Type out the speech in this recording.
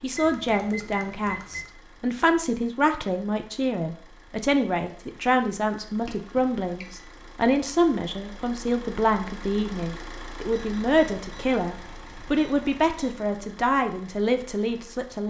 He saw Jem was downcast, and fancied his rattling might cheer him. At any rate, it drowned his aunt's muttered grumblings, and in some measure concealed the blank of the evening. It would be murder to kill her, but it would be better for her to die than to live to lead such a